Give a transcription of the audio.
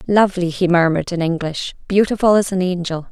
"Lovely," he murmured in English, "beautiful as an angel."